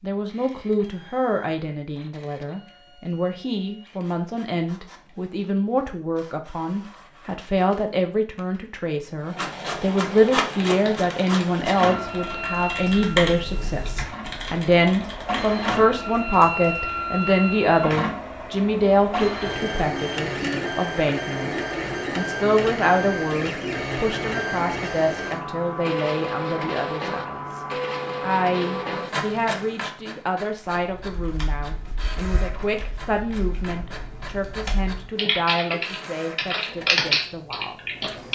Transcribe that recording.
There was no clue to her identity in the letter, and where he, for months on end, with even more to work upon, had failed at every turn to trace her, there was little fear that any one else would have any better success. And then, from first one pocket and then the other, Jimmie Dale took the 2 packages of banknotes, and still without a word, pushed them across the desk until they lay under the other's eyes. He had reached the other side of the room now, and with a quick, sudden movement, jerked his hand to the dial of the safe that stood against the wall.